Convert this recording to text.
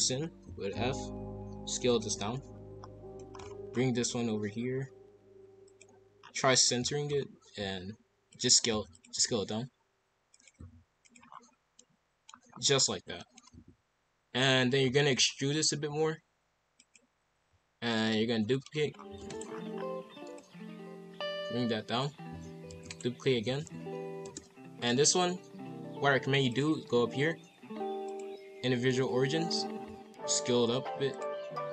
in with F, scale this down, bring this one over here, try centering it, and just scale it down, just like that. And then you're gonna extrude this a bit more, and you're gonna duplicate, bring that down, duplicate again, and this one, what I recommend you do, go up here, individual origins, scale it up a bit,